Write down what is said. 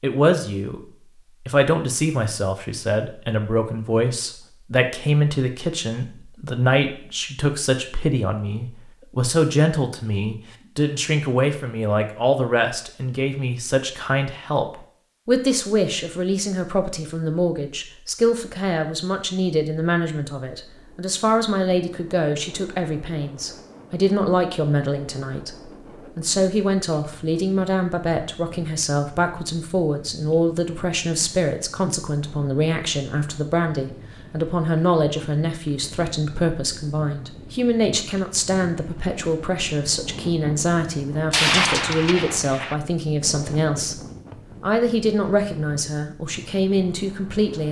"It was you, if I don't deceive myself," she said, in a broken voice, "that came into the kitchen the night she took such pity on me, was so gentle to me, didn't shrink away from me like all the rest, and gave me such kind help." With this wish of releasing her property from the mortgage, skill for care was much needed in the management of it, and as far as my lady could go, she took every pains. "I did not like your meddling tonight." And so he went off, leading Madame Babette rocking herself backwards and forwards in all the depression of spirits consequent upon the reaction after the brandy, and upon her knowledge of her nephew's threatened purpose combined. Human nature cannot stand the perpetual pressure of such keen anxiety without an effort to relieve itself by thinking of something else. Either he did not recognise her, or she came in too completely